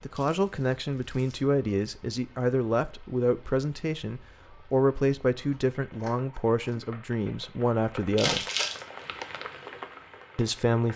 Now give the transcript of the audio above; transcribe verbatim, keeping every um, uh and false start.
The causal connection between two ideas is either left without presentation or replaced by two different long portions of dreams, one after the other. His family